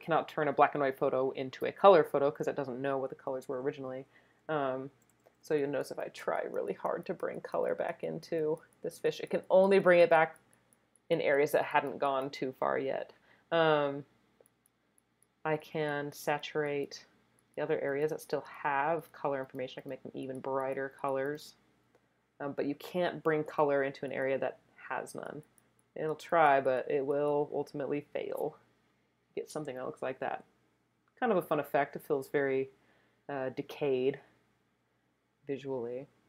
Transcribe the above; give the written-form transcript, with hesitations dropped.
cannot turn a black and white photo into a color photo because it doesn't know what the colors were originally. So you'll notice if I try really hard to bring color back into this fish, it can only bring it back in areas that hadn't gone too far yet. I can saturate the other areas that still have color information. I can make them even brighter colors, but you can't bring color into an area that has none. It'll try, but it will ultimately fail. You get something that looks like that. Kind of a fun effect. It feels very decayed visually.